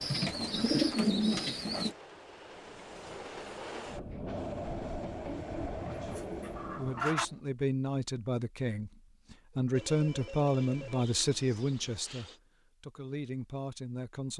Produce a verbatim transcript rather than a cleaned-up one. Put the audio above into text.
Who had recently been knighted by the king and returned to Parliament by the city of Winchester, took a leading part in their consultation.